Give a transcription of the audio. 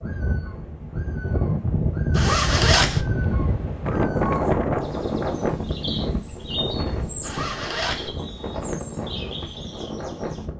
(no speech)